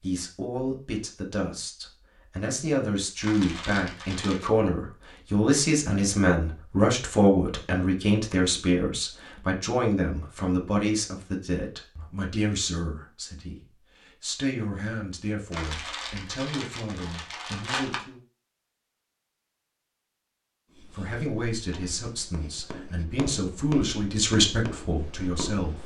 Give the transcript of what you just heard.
These all bit the dust, and as the others drew back into a corner, Ulysses and his men rushed forward and regained their spears by drawing them from the bodies of the dead. "My dear sir," said he, "stay your hand, therefore, and tell your father that he will kill for having wasted his substance and been so foolishly disrespectful to yourself."